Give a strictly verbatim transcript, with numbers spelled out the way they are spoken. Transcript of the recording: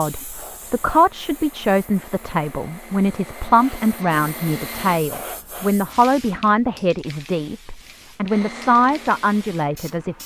The cod should be chosen for the table when it is plump and round near the tail, when the hollow behind the head is deep, and when the sides are undulated as if